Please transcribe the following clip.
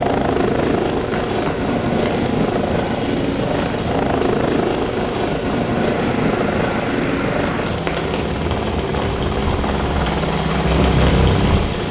(no speech)